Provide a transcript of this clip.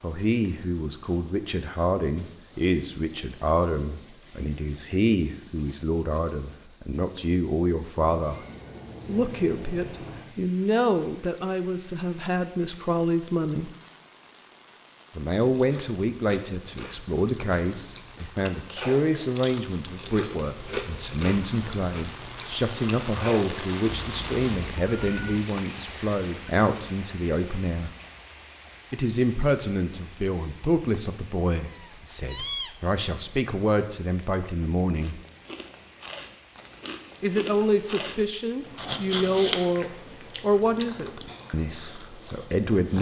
For he who was called Richard Harding is Richard Arden, and it is he who is Lord Arden, and not you or your father. Look here, Pitt. You know that I was to have had Miss Crawley's money. When they all went a week later to explore the caves, they found a curious arrangement of brickwork and cement and clay, shutting up a hole through which the stream had evidently once flowed out into the open air. "It is impertinent of Bill and thoughtless of the boy," he said, "but I shall speak a word to them both in the morning." "Is it only suspicion, you know, or what is it?" "This, so Edward